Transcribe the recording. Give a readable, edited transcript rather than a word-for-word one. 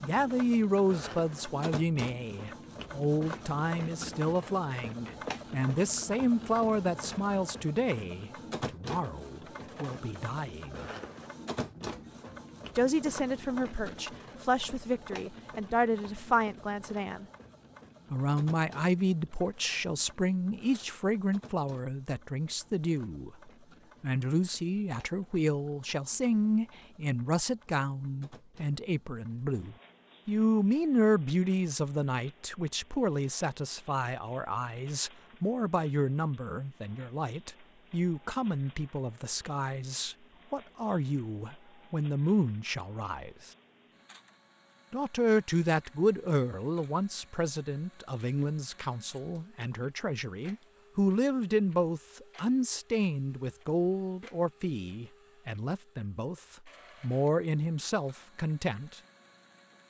Gather ye rosebuds while ye may, Old Time is still a flying, And this same flower that smiles to day To-morrow will be dying. Josie descended from her perch, flushed with victory, and darted a defiant glance at Anne. Around my ivied porch shall spring Each fragrant flower that drinks the dew, And Lucy at her wheel shall sing In russet gown and apron blue. You meaner beauties of the night, Which poorly satisfy our eyes, More by your number than your light, You common people of the skies, What are you when the moon shall rise? Daughter to that good Earl, once President of England's Council and her Treasury, Who lived in both unstained with gold or fee, And left them both more in himself content.